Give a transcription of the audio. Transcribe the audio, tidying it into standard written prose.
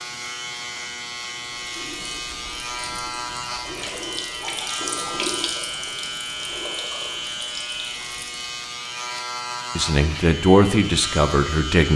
Dorothy discovered her dignity.